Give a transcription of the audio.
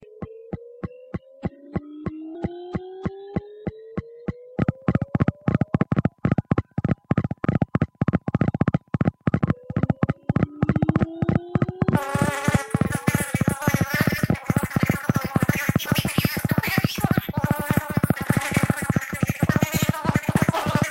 (no speech)